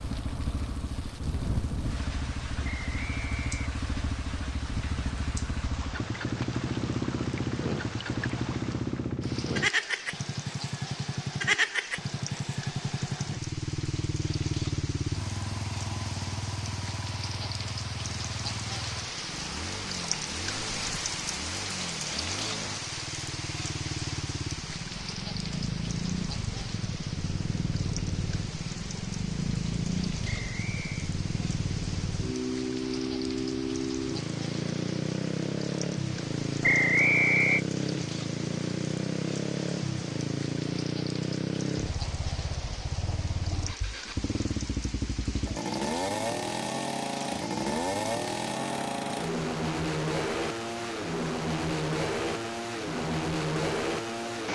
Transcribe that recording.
(no speech)